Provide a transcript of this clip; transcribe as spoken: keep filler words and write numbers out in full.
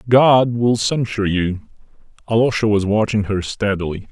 God will censure you. Alosha was watching her steadily.